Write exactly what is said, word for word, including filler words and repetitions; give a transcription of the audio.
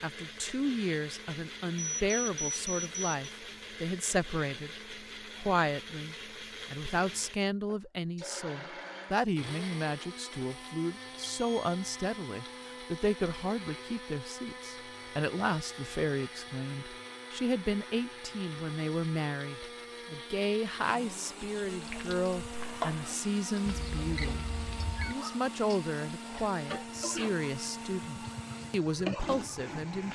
After two years of an unbearable sort of life, they had separated, quietly, and without scandal of any sort. That evening, the magic stool flew so unsteadily that they could hardly keep their seats, and at last the fairy exclaimed. She had been eighteen when they were married, a gay, high-spirited girl and the season's beauty. He was much older and a quiet, serious student. He was impulsive and